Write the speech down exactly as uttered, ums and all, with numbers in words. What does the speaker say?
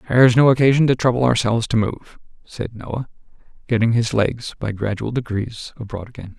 "There's no occasion to trouble ourselves to move," said Noah, getting his legs by gradual degrees abroad again.